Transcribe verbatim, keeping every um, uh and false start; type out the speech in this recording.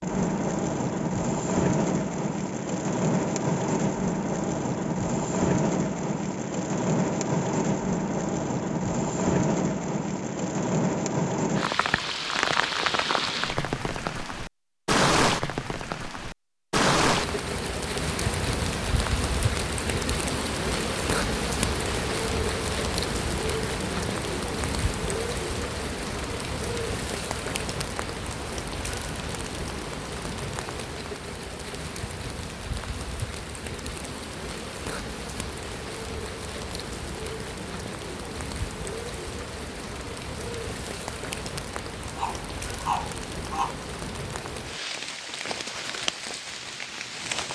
(no speech)